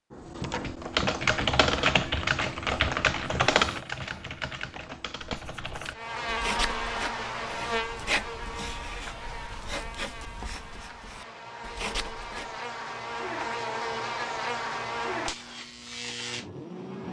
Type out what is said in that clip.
(no speech)